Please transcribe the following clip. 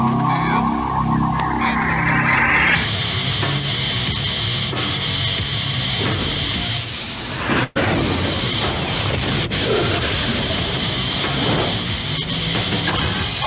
(no speech)